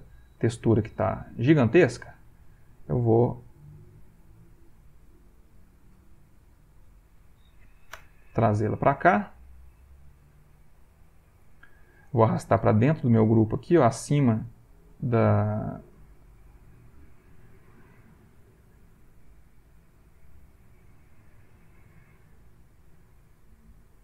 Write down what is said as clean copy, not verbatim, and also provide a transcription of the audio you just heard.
textura que está gigantesca, eu vou trazê-la para cá. Vou arrastar para dentro do meu grupo aqui, ó, acima